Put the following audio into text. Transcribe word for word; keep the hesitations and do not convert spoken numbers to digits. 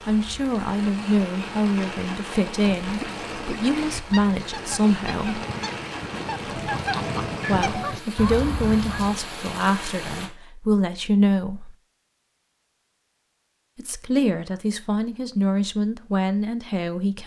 I'm sure I don't know how you're going to fit in, but you must manage it somehow. Well, if you don't go into hospital after them, we'll let you know. It's clear that he's finding his nourishment when and how he can.